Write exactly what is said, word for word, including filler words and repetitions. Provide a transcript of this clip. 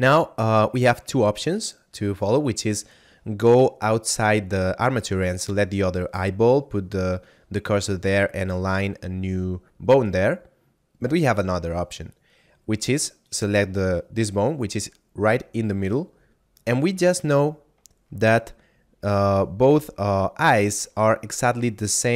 Now uh, we have two options to follow, which is go outside the armature and select the other eyeball, put the, the cursor there and align a new bone there. But we have another option, which is select the this bone, which is right in the middle. And we just know that uh, both uh, eyes are exactly the same